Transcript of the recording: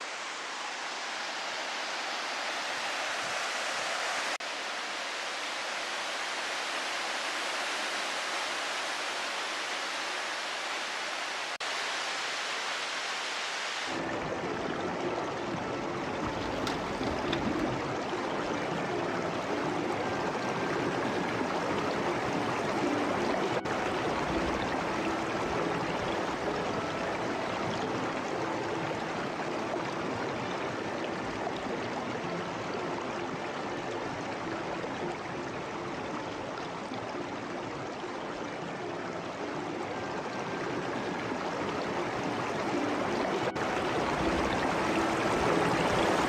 (no speech)